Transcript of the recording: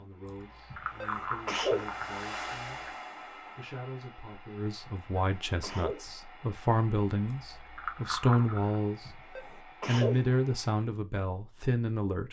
on the roads, lengthened the shadows of poplars, of wide chestnuts, of farm buildings, of stone walls, and in midair the sound of a bell, thin and alert,